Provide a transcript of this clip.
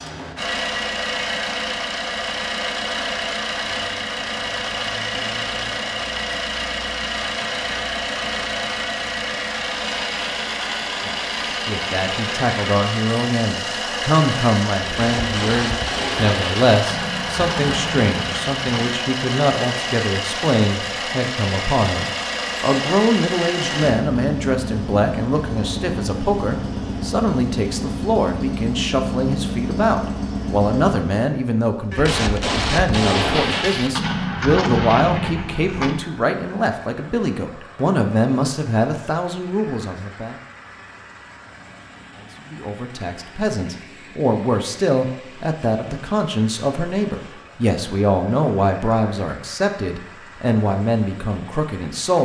With that, he tackled our hero again. Come, come, my friend, he urged. Nevertheless, something strange, something which he could not altogether explain, had come upon him. A grown, middle-aged man, a man dressed in black and looking as stiff as a poker, suddenly takes the floor and begins shuffling his feet about, while another man, even though conversing with a companion on important business, will the while keep capering to right and left like a billy goat. One of them must have had 1,000 rubles on her back. The overtaxed peasant, or worse still, at that of the conscience of her neighbor. Yes, we all know why bribes are accepted, and why men become crooked in soul.